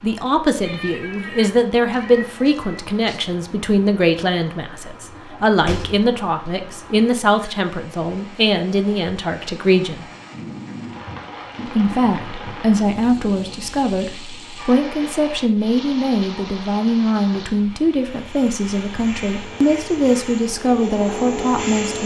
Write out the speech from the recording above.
The opposite view is that there have been frequent connections between the great land masses, alike in the tropics, in the South Temperate Zone, and in the Antarctic region. In fact, as I afterwards discovered, Point Conception may be made the dividing line between two different faces of the country. In the midst of this, we discovered that our four topmost